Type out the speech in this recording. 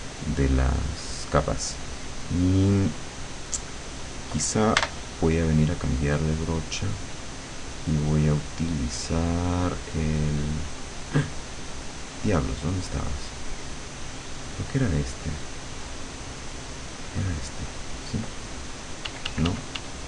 de las capas. Y quizá voy a venir a cambiar de brocha y voy a utilizar el... Diablos, ¿dónde estabas? Creo que era este. Era este, ¿sí? No.